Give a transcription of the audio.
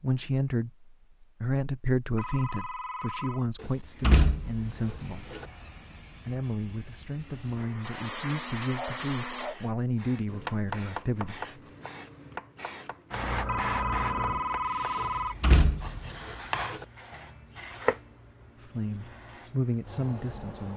When she entered, her aunt appeared to have fainted, for she was quite still and insensible, and Emily, with a strength of mind that refused to yield to grief while any duty required her activity. Flame, moving at some distance away,